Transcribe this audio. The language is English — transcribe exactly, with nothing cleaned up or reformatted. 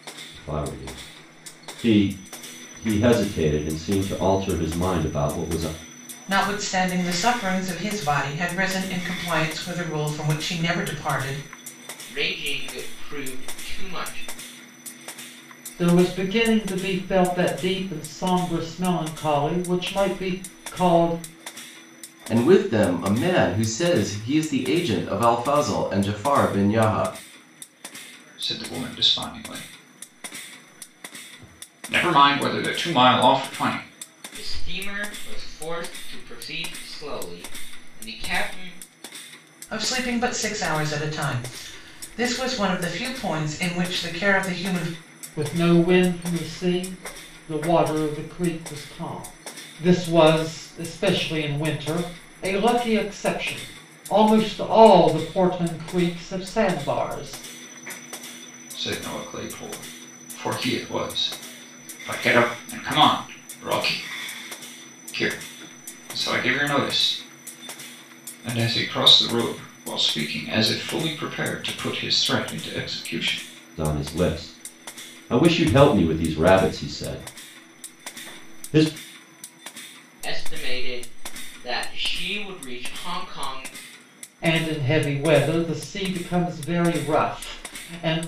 if I were you. He, he hesitated and seemed to alter his mind about what was up. Notwithstanding the sufferings of his body had risen in compliance with a rule from which he never departed. Raging proved too much. There was beginning to be felt that deep and sombrous melancholy which might be called... And with them a man who says he is the agent of Al-Fazl and Jafar bin Yahya, said the woman despondingly. Never mind whether they're two mile off or twenty. The steamer was forced to proceed slowly, and the captain... of sleeping but six hours at a time. This was one of the few points in which the care of the human... With no wind from the sea, the water of the creek was calm. This was, especially in winter, a lucky exception. Almost all the Portland creeks have sandbars, said Noah Claypole, for he it was. But get up and come on, or I'll keep... Here, so I give your notice. And as he crossed the road, while speaking as if fully prepared to put his threat into execution, on his lips. I wish you'd help me with these rabbits, he said. His estimated that she would reach Hong Kong. And in heavy weather, the sea becomes very rough, and